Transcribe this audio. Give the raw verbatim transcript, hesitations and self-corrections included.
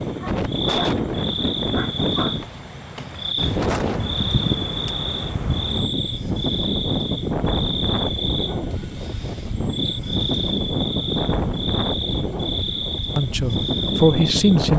For he seems